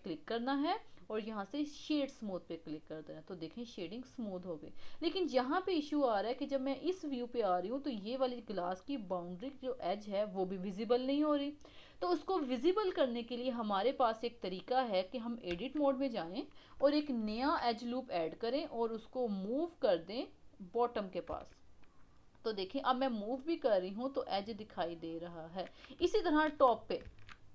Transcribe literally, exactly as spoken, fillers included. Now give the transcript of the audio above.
Click करना है और यहाँ से शेड स्मूथ पे क्लिक कर देना, तो देखें शेडिंग स्मूथ हो गई। लेकिन यहाँ पे इशू आ रहा है कि जब मैं इस व्यू पे आ रही हूँ तो ये वाली ग्लास की बाउंड्री जो एज है वो भी विजिबल नहीं हो रही। तो उसको विजिबल करने के लिए हमारे पास एक तरीका है कि हम एडिट मोड में जाएं और एक नया एज लूप ऐड करें और उसको मूव कर दें बॉटम के पास। तो देखिए अब मैं मूव भी कर रही हूँ तो एज दिखाई दे रहा है। इसी तरह टॉप पे